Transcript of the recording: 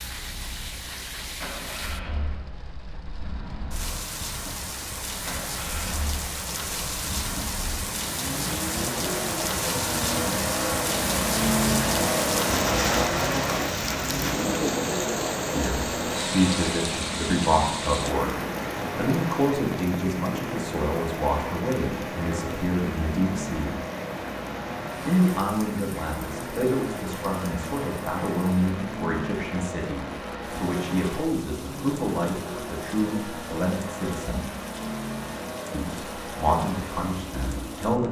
Speed ticket, every box upward. But in the course of ages, much of the soil was washed away and disappeared in the deep sea. In the island of Atlantis, Plato is describing a sort of Babylonian or Egyptian city, to which he opposes the frugal life of the true Hellenic citizen. Wanting to punish them, held